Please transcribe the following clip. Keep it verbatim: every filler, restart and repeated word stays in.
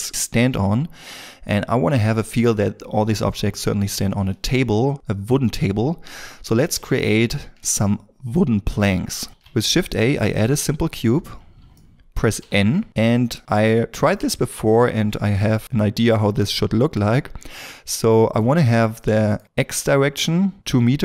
stand on. And I want to have a feel that all these objects certainly stand on a table, a wooden table. So let's create some wooden planks. With Shift A, I add a simple cube, press N, and I tried this before and I have an idea how this should look like. So I want to have the X direction two meters.